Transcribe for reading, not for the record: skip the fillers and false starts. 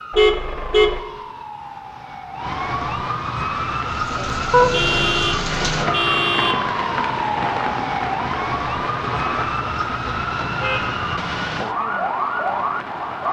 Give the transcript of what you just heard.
(no speech)